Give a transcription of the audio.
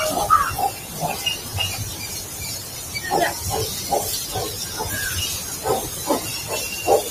(no speech)